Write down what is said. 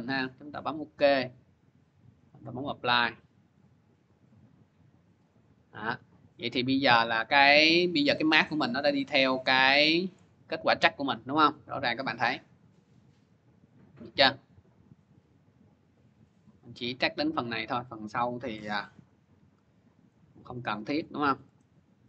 ha, chúng ta bấm OK, chúng ta bấm apply. Đó. Vậy thì bây giờ là cái mác của mình nó đã đi theo cái kết quả check của mình, đúng không? Rõ ràng các bạn thấy. Được chưa? Mình chỉ check đến phần này thôi, phần sau thì không cần thiết, đúng không?